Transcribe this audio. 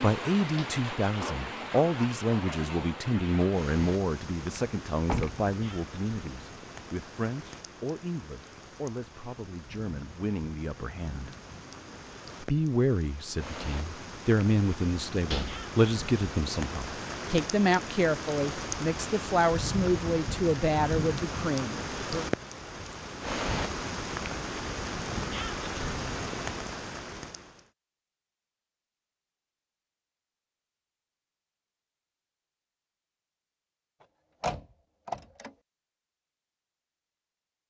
By AD 2000, all these languages will be tending more and more to be the second tongues of bilingual communities, with French or English, or less probably German, winning the upper hand. "Be wary," said the king. "There are men within the stable. Let us get at them somehow." Take them out carefully. Mix the flour smoothly to a batter with the cream.